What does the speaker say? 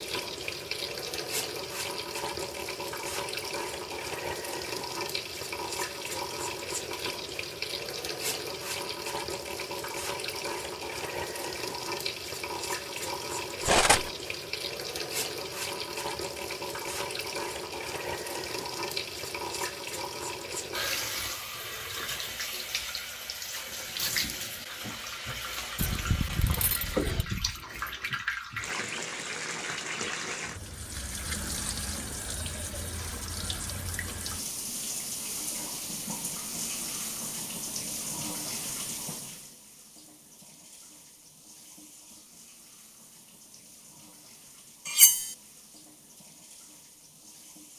(no speech)